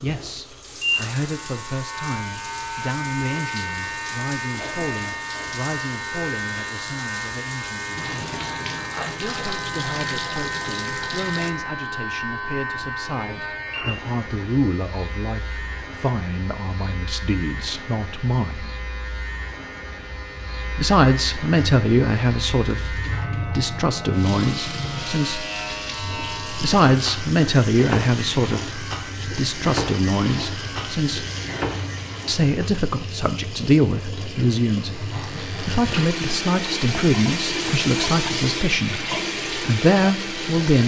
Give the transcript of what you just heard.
Yes, I heard it for the first time, down in the engine room, rising and falling like the sound of ancient water. As we approached the harbour spokesman, Romayne's agitation appeared to subside. "Thou art the ruler of life. Thine are my misdeeds, not mine." "Besides, I may tell you I have a sort of distrust of noise, since say, a difficult subject to deal with," he resumed. "If I commit the slightest imprudence, I shall excite suspicion, and there will be an